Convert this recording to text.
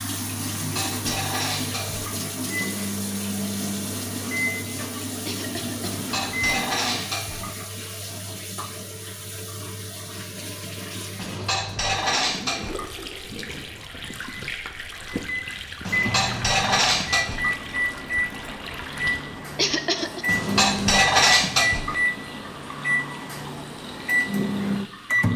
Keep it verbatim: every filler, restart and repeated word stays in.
(no speech)